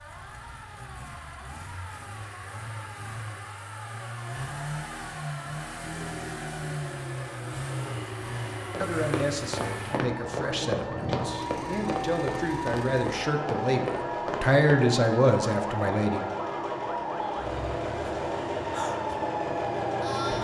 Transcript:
Rather unnecessary to make a fresh set of boots, and to tell the truth, I rather shirked the labor, tired as I was after my lady.